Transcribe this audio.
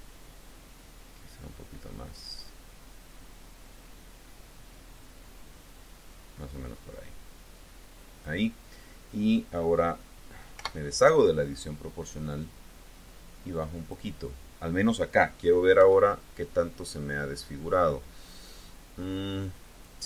Hacer un poquito más o menos por ahí. Y ahora me deshago de la edición proporcional y bajo un poquito, al menos acá. Quiero ver ahora qué tanto se me ha desfigurado.